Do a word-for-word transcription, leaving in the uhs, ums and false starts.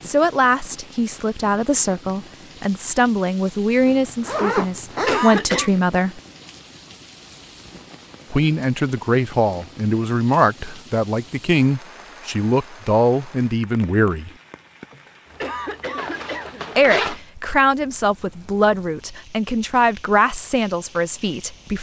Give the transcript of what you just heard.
So at last he slipped out of the circle, and stumbling with weariness and sleepiness, went to Tree Mother. Queen entered the great hall, and it was remarked that, like the king, she looked dull and even weary. Eric crowned himself with bloodroot and contrived grass sandals for his feet before